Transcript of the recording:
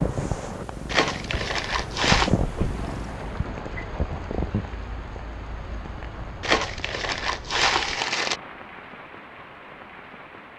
(no speech)